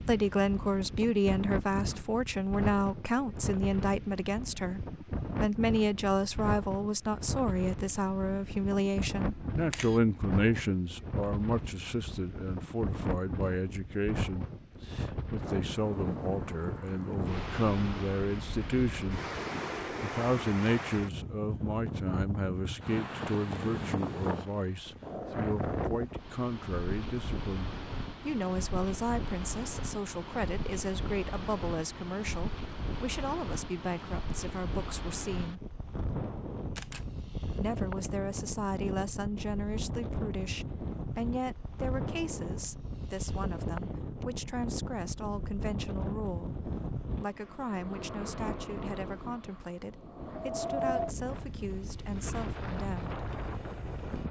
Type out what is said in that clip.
Lady Glencore's beauty and her vast fortune were now counts in the indictment against her, and many a jealous rival was not sorry at this hour of humiliation. Natural inclinations are much assisted and fortified by education, but they seldom alter and overcome their institution. 1,000 natures of my time have escaped towards virtue or vice through a quite contrary discipline. You know as well as I, Princess, social credit is as great a bubble as commercial. We should all of us be bankrupts if our books were seen. Never was there a society less ungenerously prudish, and yet there were cases, this one of them, which transgressed all conventional rule. Like a crime which no statute had ever contemplated, it stood out self-accused and self-condemned.